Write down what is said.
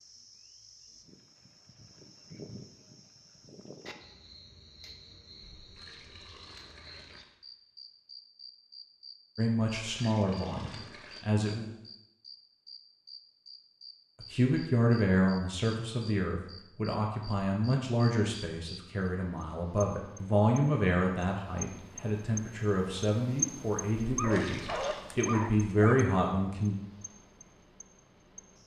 very much smaller volume, as it a cubic yard of air on the surface of the Earth would occupy a much larger space if carried a mile above it. The volume of air at that height had a temperature of 70 or 80 degrees. It would be very hot when